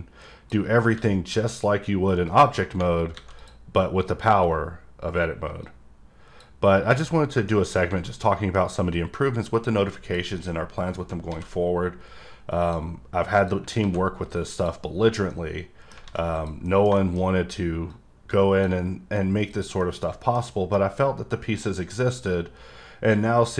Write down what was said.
do everything just like you would in object mode, but with the power of edit mode. But I just wanted to do a segment just talking about some of the improvements with the notifications and our plans with them going forward. I've had the team work with this stuff belligerently. No one wanted to go in and make this sort of stuff possible, but I felt that the pieces existed, and now